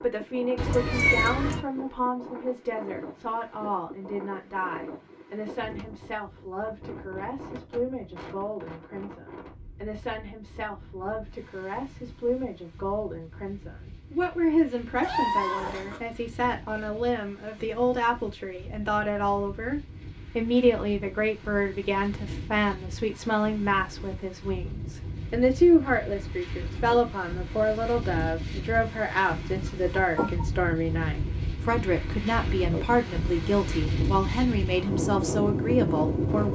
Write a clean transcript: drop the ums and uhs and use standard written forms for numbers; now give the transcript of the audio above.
But the phoenix, looking down from the palms of his desert, saw it all and did not die. And the sun himself loved to caress his plumage of gold and crimson. And the sun himself loved to caress his plumage of gold and crimson. What were his impressions, I wonder, as he sat on a limb of the old apple tree and thought it all over? Immediately the great bird began to fan the sweet-smelling mass with his wings. And the two heartless creatures fell upon the poor little dove and drove her out into the dark and stormy night. Frederick could not be unpardonably guilty, while Henry made himself so agreeable, or